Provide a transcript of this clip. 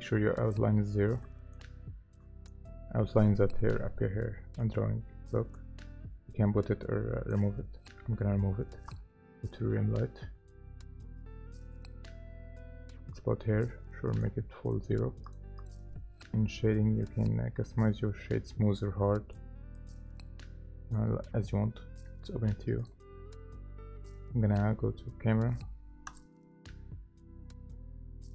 Make sure your outline is 0. Outlines that here appear here on drawing. Look, you can put it or remove it. I'm gonna remove it. Go to Realm Light. Let's put here. Sure, make it full 0. In shading, you can customize your shade smooth or hard as you want. It's open to you. I'm gonna go to camera,